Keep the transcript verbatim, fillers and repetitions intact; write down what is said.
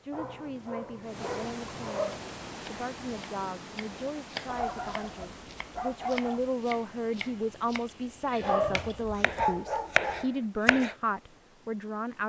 Through the trees might be heard the braying of hares, the barking of dogs, and the joyous cries of the hunters, which when the little Roe heard he was almost beside himself with delight. Heated burning hot, were drawn out